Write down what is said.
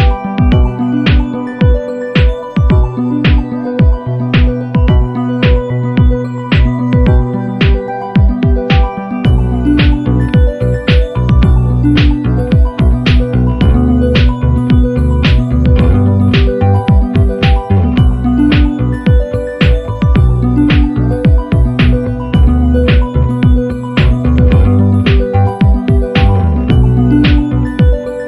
(no speech)